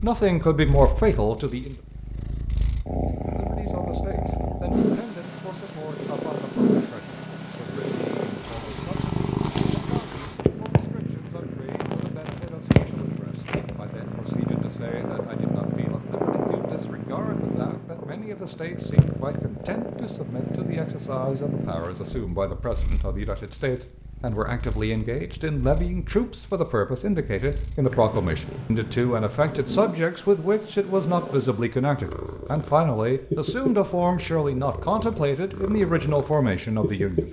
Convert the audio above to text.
Nothing could be more fatal to the independence of the states than dependence for support upon the public treasury, whether it be in the form of subsidies, of bounties, or restrictions on trade for the benefit of special interests. I then proceeded to say that I did not feel at liberty to disregard the fact that many of the states seemed quite content to submit to the exercise of the powers assumed by the President of the United States, and were actively engaged in levying troops for the purpose indicated in the proclamation, to and affected subjects with which it was not visibly connected, and finally assumed a form surely not contemplated in the original formation of the Union.